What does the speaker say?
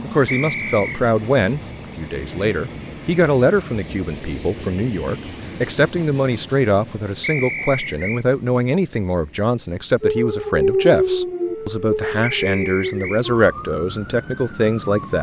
Of course, he must have felt proud when, a few days later, he got a letter from the Cuban people from New York, accepting the money straight off without a single question and without knowing anything more of Johnson except that he was a friend of Jeff's. It was about the hash enders and the resurrectos and technical things like that.